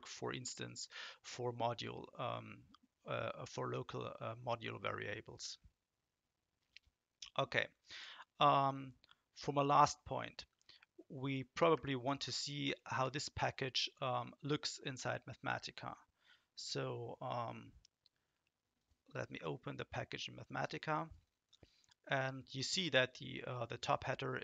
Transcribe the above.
for instance, for module for local module variables. Okay, for my last point, we probably want to see how this package looks inside Mathematica. So let me open the package in Mathematica, and you see that the top header